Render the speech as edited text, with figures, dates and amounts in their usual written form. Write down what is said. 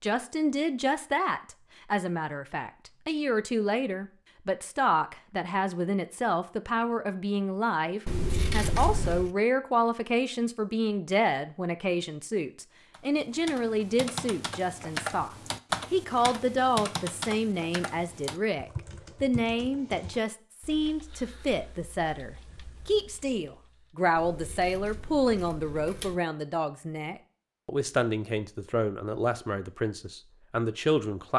Justin did just that, as a matter of fact, a year or two later. But stock that has within itself the power of being live has also rare qualifications for being dead when occasion suits, and it generally did suit Justin's thought. He called the dog the same name as did Rick, the name that just seemed to fit the setter. "Keep still," growled the sailor, pulling on the rope around the dog's neck. Notwithstanding came to the throne and at last married the princess, and the children clapped